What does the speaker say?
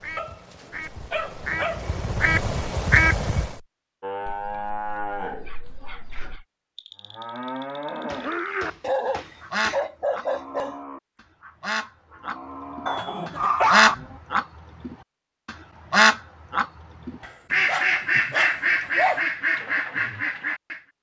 (no speech)